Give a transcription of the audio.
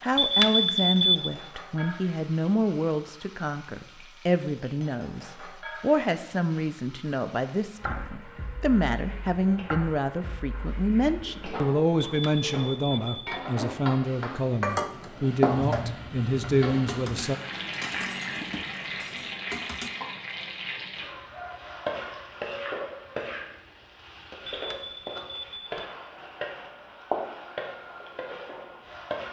How Alexander wept when he had no more worlds to conquer, everybody knows, or has some reason to know by this time, the matter having been rather frequently mentioned. He will always be mentioned with honour as a founder of a colony, who did not, in his dealings with a